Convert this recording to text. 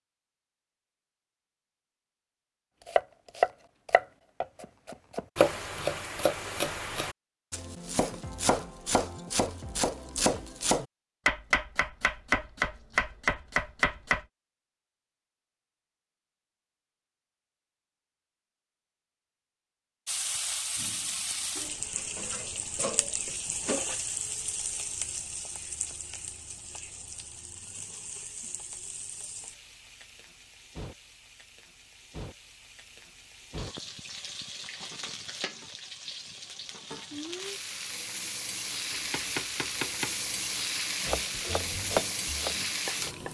(no speech)